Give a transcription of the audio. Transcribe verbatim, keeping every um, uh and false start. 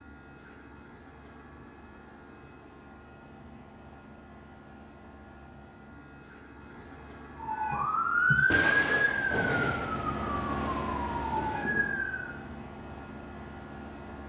(no speech)